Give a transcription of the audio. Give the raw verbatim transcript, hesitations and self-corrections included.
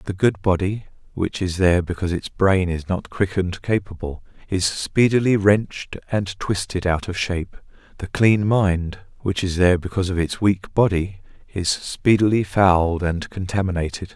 The good body, which is there because its brain is not quick and capable, is speedily wrenched and twisted out of shape. The clean mind, which is there because of its weak body, is speedily fouled and contaminated.